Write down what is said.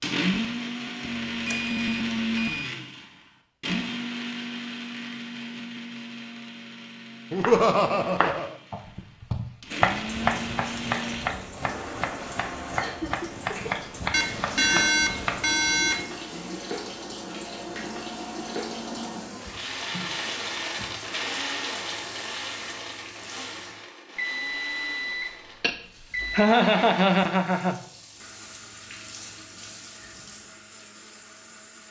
(no speech)